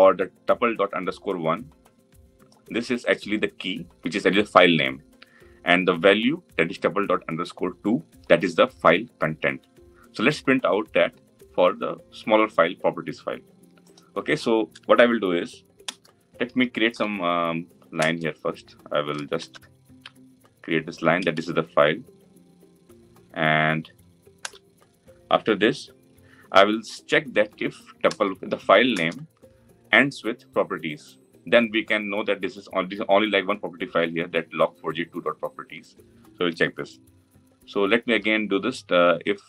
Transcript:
or the tuple._1. This is actually the key, which is actually the file name. And the value, that is tuple._2, that is the file content. So let's print out that for the smaller file, properties file. Okay, so what I will do is, let me create some line here first. I will just create this line, that is the file. And after this, I will check that if tuple, the file name ends with properties, then we can know that this is only like one property file here, that log4j2.properties. So we'll check this. So let me again do this. If